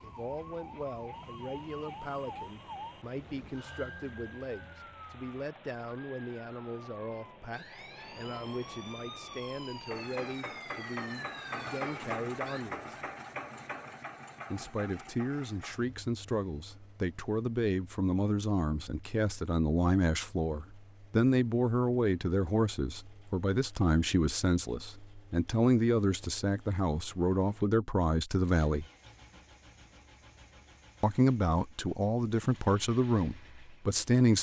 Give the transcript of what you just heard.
If all went well, a regular palanquin might be constructed with legs, to be let down when the animals are all packed, and on which it might stand until ready to be again carried onwards. In spite of tears and shrieks and struggles, they tore the babe from the mother's arms and cast it on the lime-ash floor. Then they bore her away to their horses, for by this time she was senseless, and telling the others to sack the house, rode off with their prize to the valley, walking about to all the different parts of the room, but standing